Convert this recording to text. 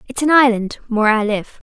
It's an island where I live.